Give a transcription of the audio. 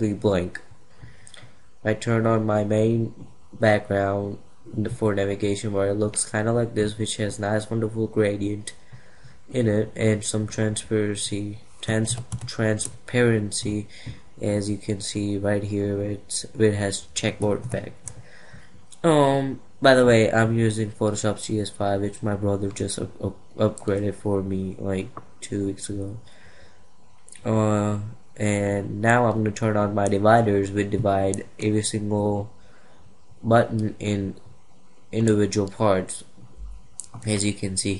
We blink. I turn on my main background for navigation where it looks kinda like this, which has nice wonderful gradient in it and some transparency as you can see right here where it has checkboard effect. By the way, I'm using Photoshop CS5, which my brother just upgraded for me like 2 weeks ago. And now I'm gonna turn on my dividers, which divide every single button in individual parts, as you can see